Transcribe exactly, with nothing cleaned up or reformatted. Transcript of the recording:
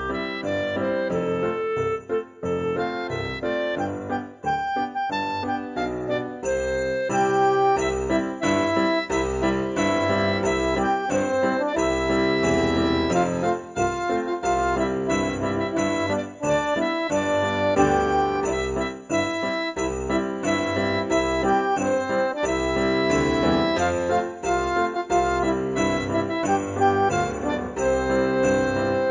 (no speech)